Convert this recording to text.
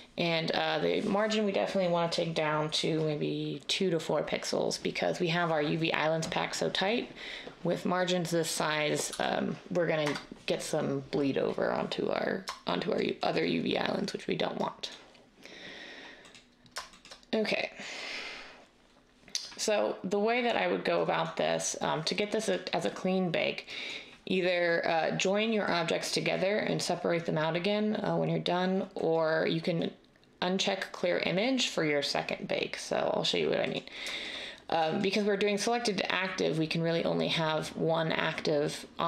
And the margin we definitely want to take down to maybe 2 to 4 pixels because we have our UV islands packed so tight. With margins this size, we're gonna get some bleed over onto our other UV islands, which we don't want. Okay. So the way that I would go about this, to get this as a clean bake, either join your objects together and separate them out again when you're done, or you can uncheck clear image for your second bake. So I'll show you what I mean. Because we're doing selected to active, we can really only have one active